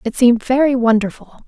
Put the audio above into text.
It seemed very wonderful.